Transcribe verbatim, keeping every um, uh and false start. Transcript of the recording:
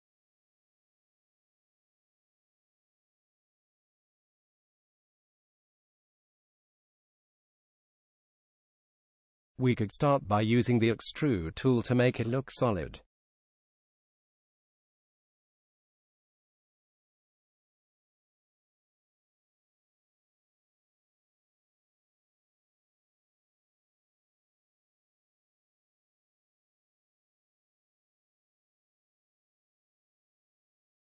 We could start by using the extrude tool to make it look solid.